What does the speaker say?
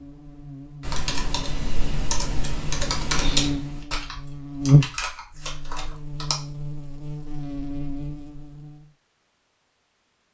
(no speech)